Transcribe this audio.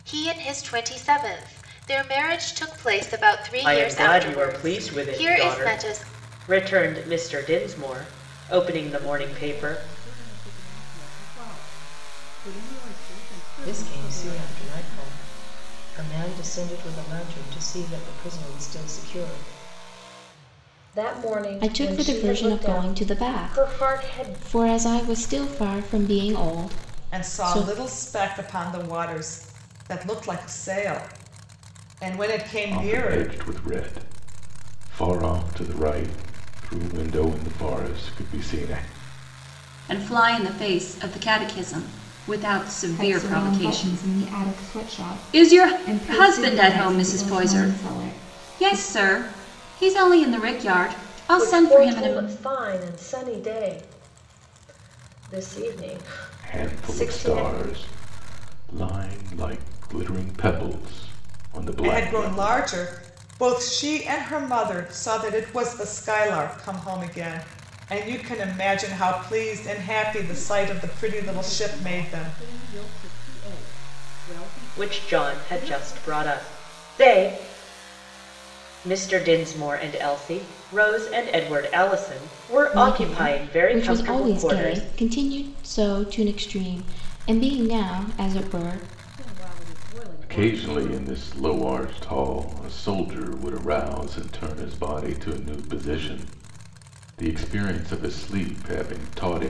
He and his 27th. Their marriage took place about 3 years afterwards. I am glad you are pleased with it, Here daughter, is Meta's... returned Mr. Dinsmore, opening the morning paper. This came soon after nightfall. A man descended with a lantern to see that the prisoner was still secure. That morning, I took the diversion of going to the bath, for as I was still far from being old, and saw a little speck upon the waters that looked like a sail. And when it came nearer, edged with red, far off to the right, through a window in the forest, could be seen it, and fly in the face of the catechism without severe provocation. In the attic sweatshop. Is your husband at home, Mrs. Poyser? Yes, sir. He's only in the rickyard. I'll send for him in a fine and sunny day. This evening, handful of stars, lying like glittering pebbles on the black. It had grown larger. Both she and her mother saw that it was the skylark come home again, and you can imagine how pleased and happy the sight of the pretty little ship made them. Which John had just brought up. They, Mr. Dinsmore and Elsie, Rose and Edward Allison, were occupying very comfortable quarters. Which was always gay, continued so to an extreme, and being now, as it were, occasionally in this low-arched hall, a soldier would arouse and turn his body to a new position, the experience of his sleep having taught him